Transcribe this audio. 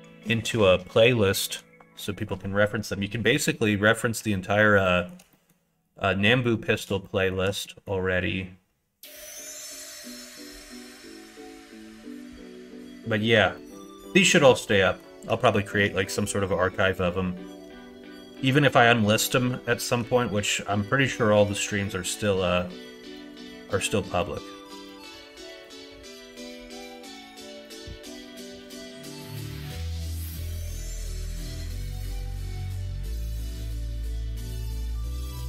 into a playlist so people can reference them. You can basically reference the entire Nambu pistol playlist already. But yeah, these should all stay up. I'll probably create like some sort of archive of them. Even if I unlist them at some point, which I'm pretty sure all the streams are still public.